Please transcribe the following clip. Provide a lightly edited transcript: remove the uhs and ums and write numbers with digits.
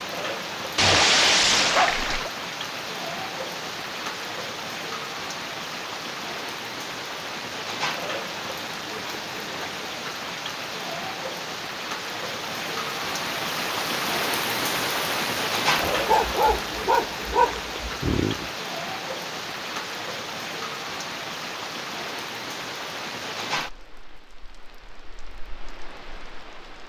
(no speech)